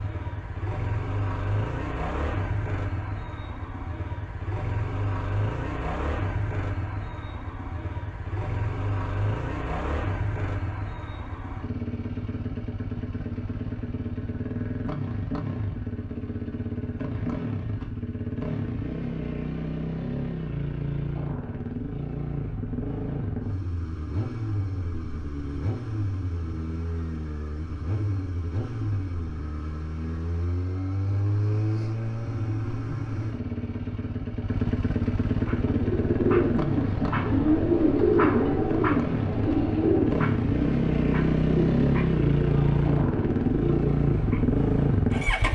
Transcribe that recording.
(no speech)